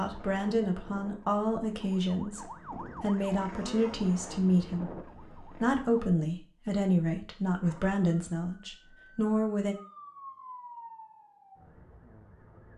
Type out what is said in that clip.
sought Brandon upon all occasions, and made opportunities to meet him. Not openly, at any rate, not with Brandon's knowledge, nor with it.